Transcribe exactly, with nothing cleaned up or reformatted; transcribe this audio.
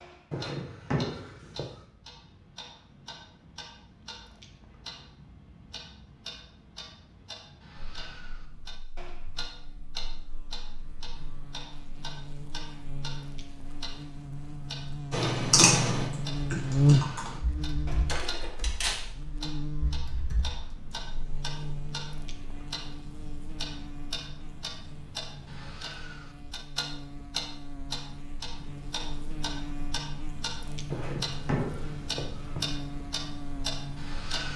(no speech)